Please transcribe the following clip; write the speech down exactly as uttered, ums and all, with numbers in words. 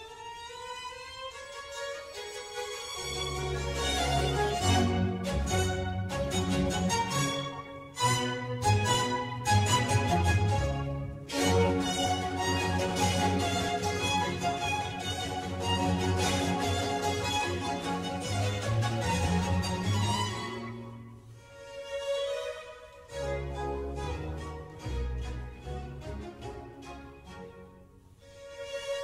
(no speech)